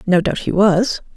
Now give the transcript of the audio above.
No doubt he was.